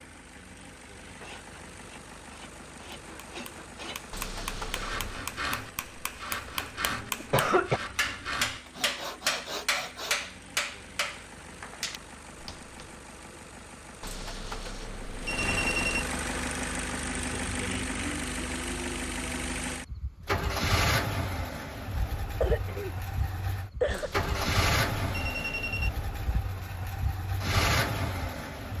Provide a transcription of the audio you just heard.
(no speech)